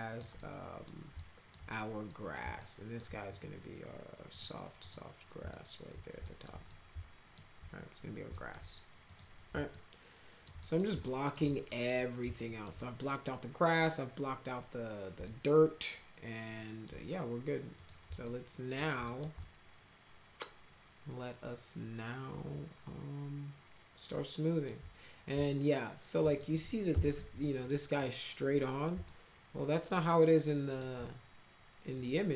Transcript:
as our grass. And this guy's going to be our soft grass right there at the top. All right, it's going to be our grass. All right. So I'm just blocking everything else. So I've blocked out the grass, I've blocked out the dirt, and yeah, we're good. So let us now start smoothing. And yeah, so like you see that this, you know, this guy is straight on. Well, that's not how it is in the image.